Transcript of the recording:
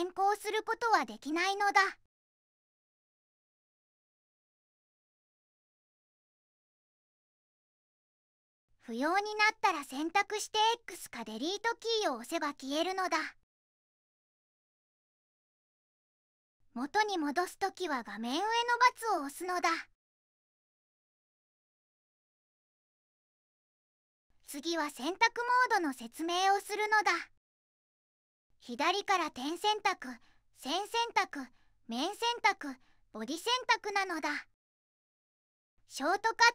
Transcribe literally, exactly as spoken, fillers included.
変更することはできないのだ。不要になったら選択して X かデリートキーを押せば消えるのだ。元に戻すときは画面上の×を押すのだ。次は選択モードの説明をするのだ。左から点選択、線選択、面選択、ボディ選択なのだ。ショートカッ